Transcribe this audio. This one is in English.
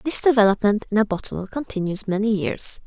This development in a bottle continues many years.